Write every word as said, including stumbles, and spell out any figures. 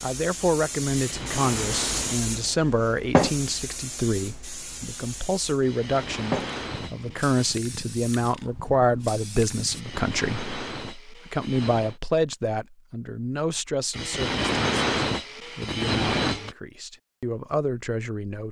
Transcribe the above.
I therefore recommended to Congress in December eighteen sixty-three the compulsory reduction of the currency to the amount required by the business of the country, accompanied by a pledge that, under no stress of circumstances, would be increased. Of other Treasury notes